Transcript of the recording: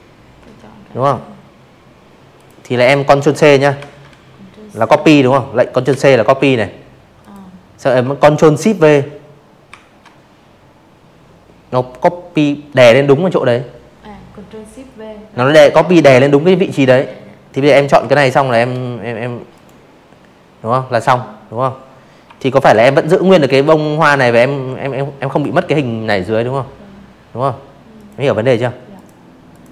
Đúng không? Thì là em Ctrl C nhá. Là copy đúng không? Lệnh Ctrl C là copy này. Sau em Ctrl Shift V. Nó copy đè lên đúng ở chỗ đấy. Ctrl Shift V. Nó copy đè lên đúng cái vị trí đấy. Thì bây giờ em chọn cái này xong là em đúng không? Là xong, đúng không? Thì có phải là em vẫn giữ nguyên được cái bông hoa này và em không bị mất cái hình này dưới đúng không? Đúng không? Em hiểu vấn đề chưa?